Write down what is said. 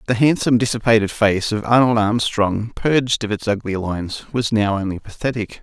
The handsome, dissipated face of Arnold Armstrong, purged of its ugly lines, was now only pathetic.